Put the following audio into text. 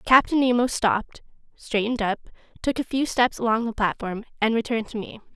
Captain Nemo stopped, straightened up, took a few steps along the platform, and returned to me.